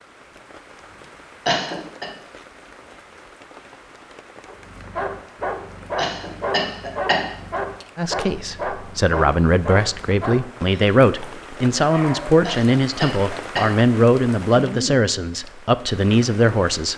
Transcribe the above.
"Last case," said a robin redbreast gravely. They wrote, "In Solomon's porch and in his temple our men rode in the blood of the Saracens, up to the knees of their horses."